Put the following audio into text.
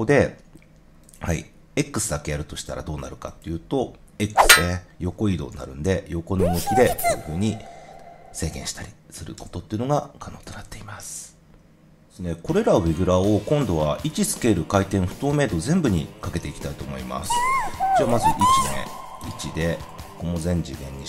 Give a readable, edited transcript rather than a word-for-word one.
で、はい、X だけやるとしたらどうなるかっていうと、X ね、横移動になるんで、横の動きでこういう風に制限したりすることっていうのが可能となっています。これらウィグラーを今度は位置、スケール、回転、不透明度全部にかけていきたいと思います。じゃあまず位置ね、位置でここも全次元に